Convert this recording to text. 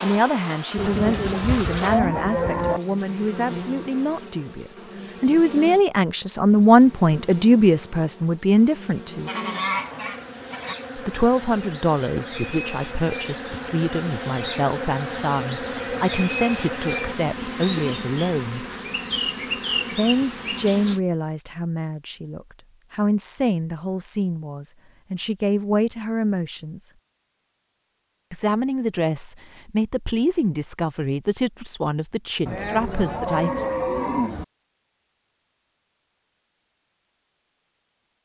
On the other hand, she presents to you the manner and aspect of a woman who is absolutely not dubious, and who is merely anxious on the one point a dubious person would be indifferent to. The $1,200 with which I purchased the freedom of myself and son, I consented to accept only as a loan. Then Jane realized how mad she looked, how insane the whole scene was, and she gave way to her emotions. Examining the dress, made the pleasing discovery that it was one of the chintz wrappers that I